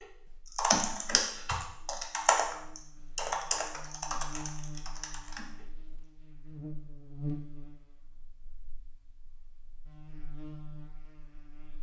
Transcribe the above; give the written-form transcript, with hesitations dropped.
(no speech)